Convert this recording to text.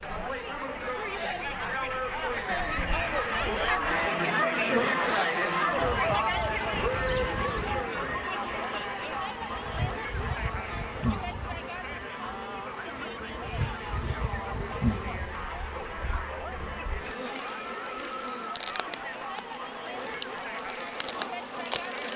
(no speech)